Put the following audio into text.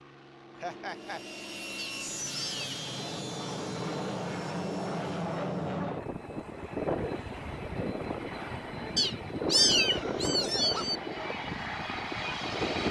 (no speech)